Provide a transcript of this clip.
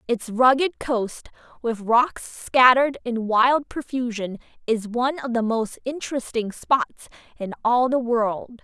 Its rugged coast, with rocks scattered in wild profusion, is one of the most interesting spots in all the world.